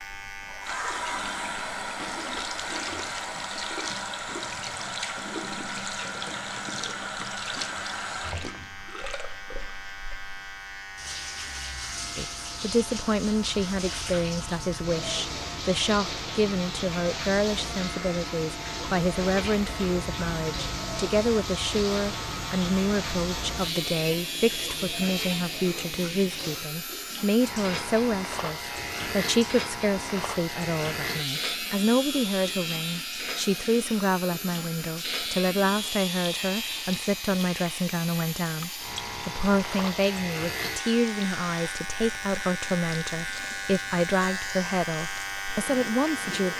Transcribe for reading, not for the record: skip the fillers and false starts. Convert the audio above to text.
The disappointment she had experienced at his wish, the shock given to her girlish sensibilities by his irreverent views of marriage, together with the sure and near approach of the day fixed for committing her future to his keeping, made her so restless that she could scarcely sleep at all that night. As nobody heard her ring, she threw some gravel at my window, till at last I heard her and slipped on my dressing gown and went down. The poor thing begged me with tears in her eyes to take out her tormentor if I dragged her head off. I said at once that she would